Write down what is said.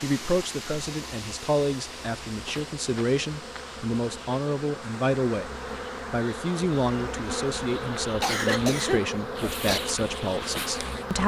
He reproached the President and his colleagues after mature consideration in the most honorable and vital way, by refusing longer to associate himself with an administration which backed such policies.